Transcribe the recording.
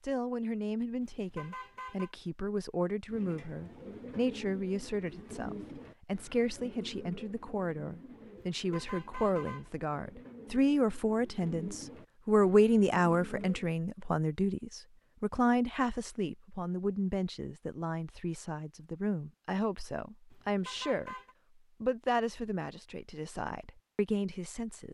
Still, when her name had been taken, and a keeper was ordered to remove her, nature reasserted itself, and scarcely had she entered the corridor than she was heard quarreling with the guard. 3 or 4 attendants, who were awaiting the hour for entering upon their duties, reclined half asleep upon the wooden benches that lined 3 sides of the room. "I hope so, I am sure, but that is for the magistrate to decide." He regained his senses